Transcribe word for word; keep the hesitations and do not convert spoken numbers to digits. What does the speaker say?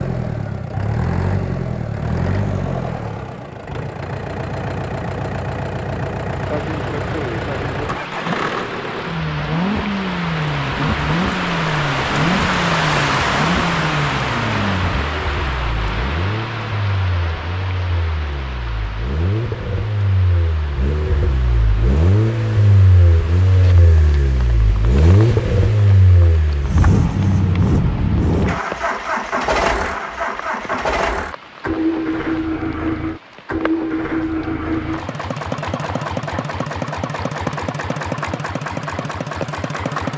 (no speech)